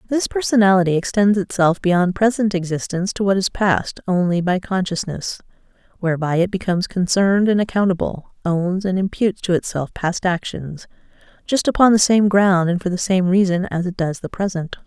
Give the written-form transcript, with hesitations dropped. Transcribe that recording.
This personality extends itself beyond present existence to what is past only by consciousness, whereby it becomes concerned and accountable, owns and imputes to itself past actions, just upon the same ground and for the same reason as it does the present.